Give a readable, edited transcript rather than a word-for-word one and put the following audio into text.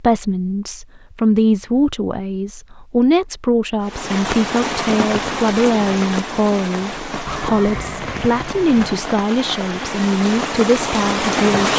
specimens from these waterways, or nets brought up some peacock-tailed flabellarian coral, polyps flattened into stylish shapes and unique to this part of the ocean.